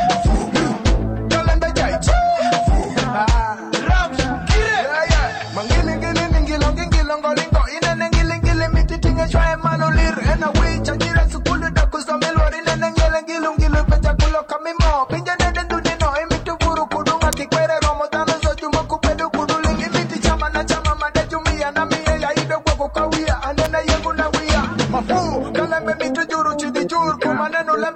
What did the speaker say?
(no speech)